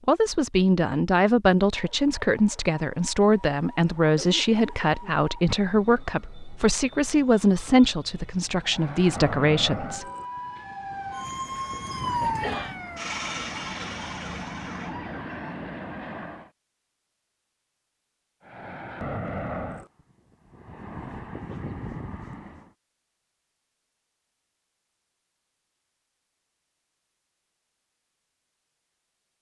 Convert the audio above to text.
While this was being done, Diva bundled her chintz curtains together and stored them and the roses she had cut out into her work cupboard, for secrecy wasn't essential to the construction of these decorations.